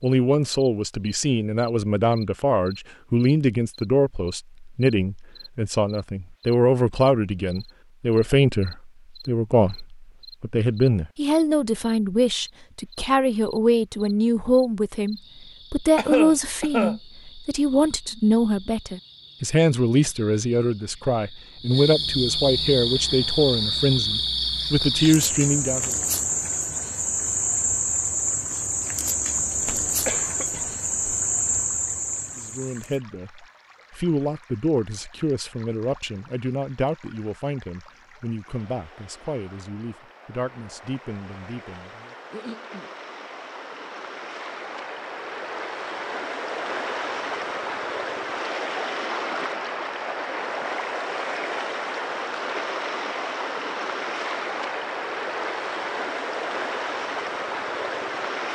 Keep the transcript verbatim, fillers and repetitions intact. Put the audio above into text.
Only one soul was to be seen, and that was Madame Defarge, who leaned against the doorpost, knitting, and saw nothing. They were overclouded again. They were fainter. They were gone. But they had been there. He held no defined wish to carry her away to a new home with him, but there arose a feeling that he wanted to know her better. His hands released her as he uttered this cry, and went up to his white hair, which they tore in a frenzy, with the tears streaming down his... his ruined head there. If you will lock the door to secure us from interruption, I do not doubt that you will find him, when you come back, as quiet as you leave him. The darkness deepened and deepened.